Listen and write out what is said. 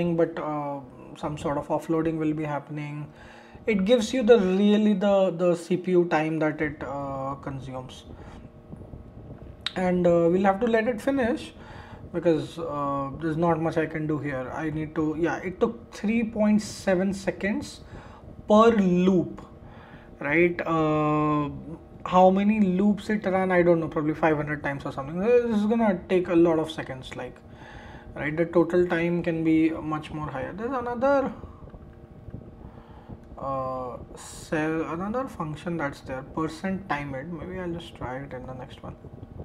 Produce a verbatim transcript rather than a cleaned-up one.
but uh, some sort of offloading will be happening. It gives you the really the the C P U time that it uh, consumes, and uh, we'll have to let it finish because uh, there's not much I can do here. I need to, yeah, it took three point seven seconds per loop, right? Uh, how many loops it ran, I don't know, probably five hundred times or something. This is gonna take a lot of seconds, like, right? The total time can be much more higher. There's another uh, cell, another function that's there, percent timed. Maybe I'll just try it in the next one.